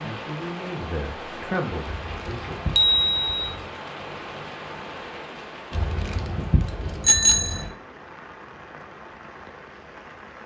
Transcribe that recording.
What did he leave there? Trembled.